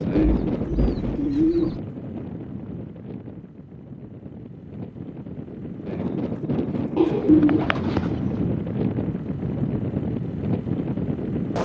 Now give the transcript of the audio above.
(no speech)